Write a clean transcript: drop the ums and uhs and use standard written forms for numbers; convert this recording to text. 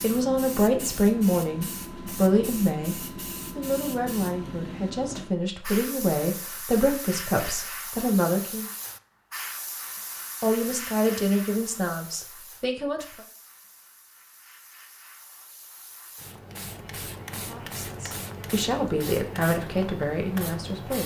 It was on a bright spring morning, early in May, and Little Red Riding Hood had just finished putting away the breakfast cups that her mother came. "Oh, you misguided dinner-giving snobs. Think how much we shall be the Parrot of Canterbury in your master's place."